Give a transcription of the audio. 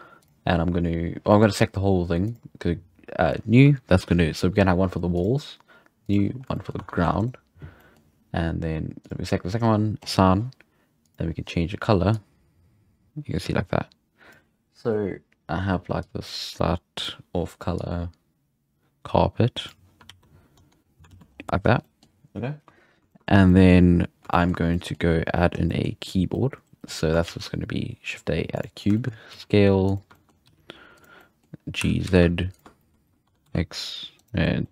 and I'm gonna select the whole thing. New, that's gonna, so we're gonna have one for the walls, new, one for the ground, and then we select the second one, sun, then we can change the color. You can see like that. So I have like the start off color carpet like that. Okay, and then I'm going to go add in a keyboard. So that's what's going to be Shift A, add a cube, scale, GZ, X, and